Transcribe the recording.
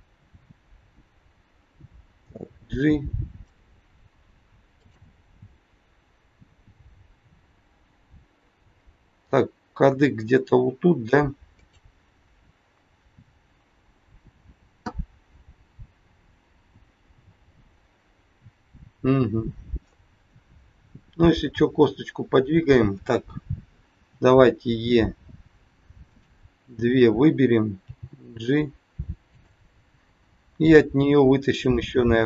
Agree. Так, кадык где-то вот тут, да? Угу. Ну, если что, косточку подвигаем. Так, давайте Е2 выберем. G. И от нее вытащим еще, наверное,